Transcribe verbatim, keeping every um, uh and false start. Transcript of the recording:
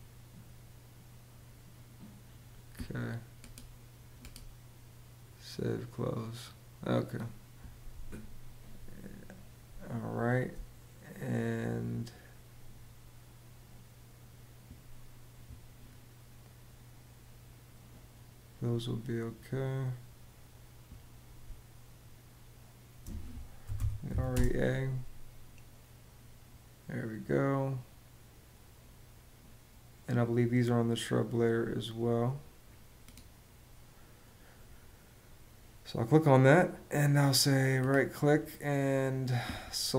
Okay. Save, close. Okay. All right. And those will be okay. R E A. There we go. And I believe these are on the shrub layer as well. So I'll click on that and I'll say right click and select